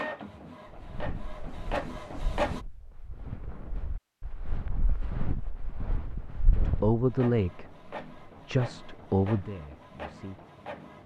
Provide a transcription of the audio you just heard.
Over the lake, just over there, you see,